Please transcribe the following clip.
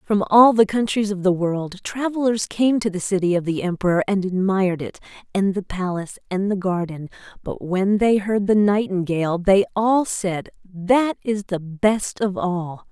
From all the countries of the world, travelers came to the city of the emperor and admired it, and the palace and the garden. But when they heard the nightingale, they all said, "That is the best of all."